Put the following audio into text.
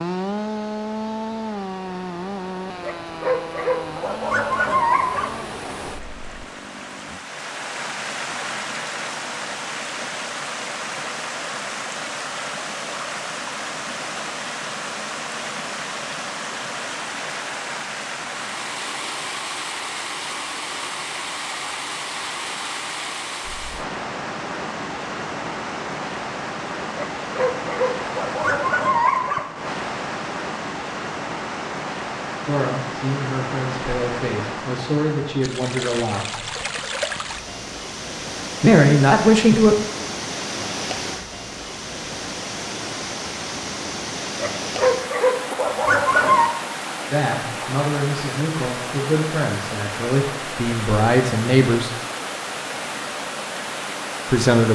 Laura, seeing her friend's pale face, was sorry that she had wondered aloud. Mary, not wishing to... That, Mother and Mrs. Newcomb were good friends, naturally, being brides and neighbors. Presented